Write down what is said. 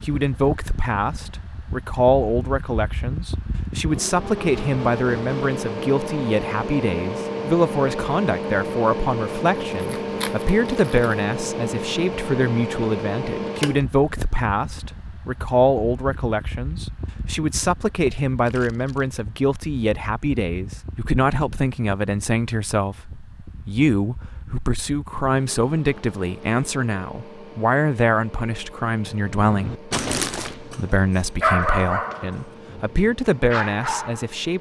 He would invoke the past, recall old recollections. She would supplicate him by the remembrance of guilty yet happy days. Villefort's conduct, therefore, upon reflection, appeared to the Baroness as if shaped for their mutual advantage. He would invoke the past, recall old recollections. She would supplicate him by the remembrance of guilty yet happy days. You could not help thinking of it and saying to yourself, "You, who pursue crime so vindictively, answer now. Why are there unpunished crimes in your dwelling?" The Baroness became pale, and appeared to the Baroness as if shaped